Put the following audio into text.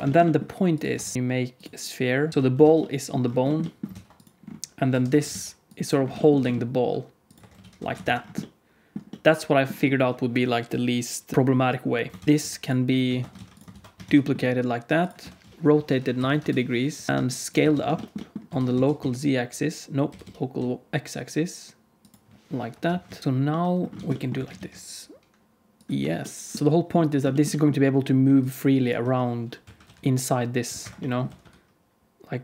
And then the point is you make a sphere. So the ball is on the bone. And then this is sort of holding the ball like that. That's what I figured out would be like the least problematic way. This can be duplicated like that, rotated 90 degrees and scaled up on the local z-axis, nope, local x-axis, like that. So now we can do like this. Yes. So the whole point is that this is going to be able to move freely around inside this, you know, like